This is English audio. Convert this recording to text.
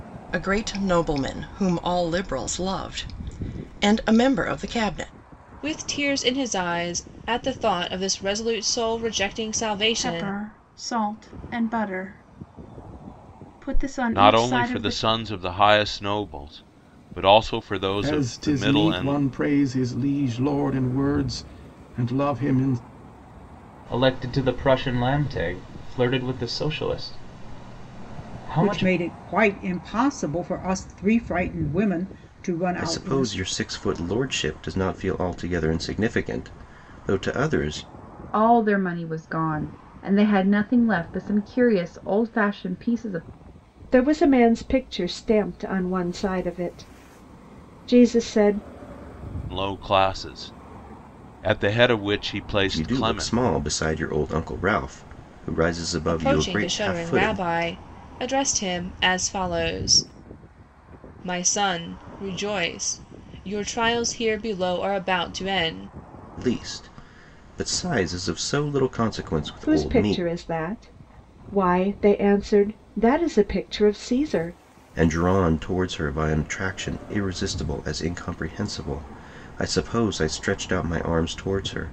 a great nobleman whom all Liberals loved, and a member of the Cabinet. With tears in his eyes at the thought of this resolute soul rejecting salvation. Pepper, salt, and butter. Put this on not each only side for the sons of the highest nobles, but also for those as of the middle and one praise his liege lord in words, and love him in. Elected to the Prussian Landtag, flirted with the socialists. Which made it quite impossible for us 3 frightened women to run out. I suppose your 6-foot lordship does not feel altogether insignificant, though to others all their money was gone, and they had nothing left but some curious old-fashioned pieces of. There was a man's picture stamped on one side of it. Jesus said, low classes, at the head of which he placed Clement. You do look small beside your old Uncle Ralph, who rises above you a great half-footed. The rabbi addressed him as follows: My son, rejoice. Your trials here below are about to end. Least, but size is of so little consequence with Whose old picture me. Is that? Why, they answered, that is a picture of Caesar. And drawn towards her by an attraction irresistible as incomprehensible, I suppose I stretched out my arms towards her.